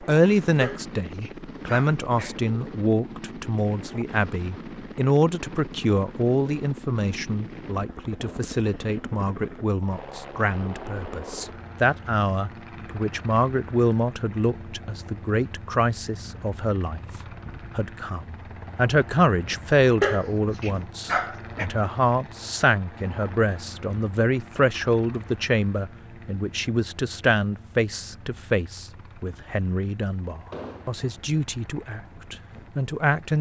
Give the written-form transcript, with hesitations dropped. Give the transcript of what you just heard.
Early the next day, Clement Austin walked to Maudesley Abbey in order to procure all the information likely to facilitate Margaret Wilmot's grand purpose. That hour to which Margaret Wilmot had looked as the great crisis of her life had come, and her courage failed her all at once, and her heart sank in her breast on the very threshold of the chamber in which she was to stand face to face with Henry Dunbar. It was his duty to act, and to act in